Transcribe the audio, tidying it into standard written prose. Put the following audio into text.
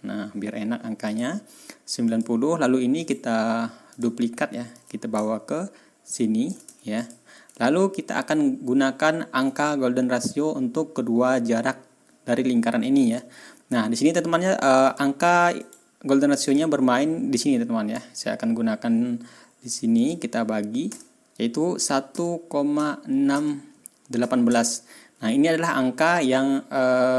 Nah, biar enak angkanya 90. Lalu ini kita duplikat ya, kita bawa ke sini ya. Lalu kita akan gunakan angka golden ratio untuk kedua jarak dari lingkaran ini ya. Nah, di sini teman-teman angka golden ratio-nya bermain di sini teman-teman ya. Saya akan gunakan di sini, kita bagi, yaitu 1,618. Nah, ini adalah angka yang